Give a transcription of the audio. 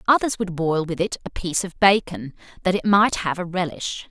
Others would boil with it a piece of bacon, that it might have a relish.